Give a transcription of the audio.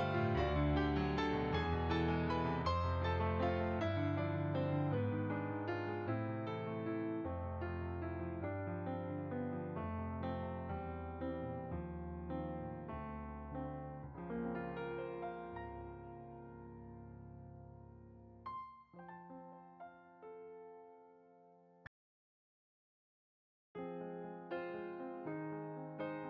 (no speech)